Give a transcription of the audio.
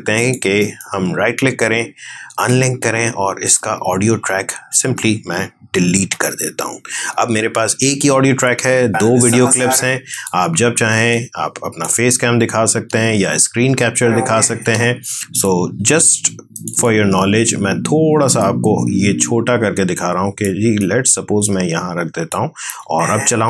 हैं कि हम राइट क्लिक करें, अनलिंक करें और इसका ऑडियो ट्रैक सिंपली मैं डिलीट कर देता हूं। अब मेरे पास एक ही ऑडियो ट्रैक है, 2 वीडियो क्लिप्स हैं। आप जब चाहें आप अपना फेस कैम दिखा सकते हैं या स्क्रीन कैप्चर दिखा सकते हैं। So just for your knowledge मैं थोड़ा सा आपको ये छोटा करके दिखा रहा हूं कि जी लेट्स सपोज मैं यहाँ रख देता हूं और अब चलाऊं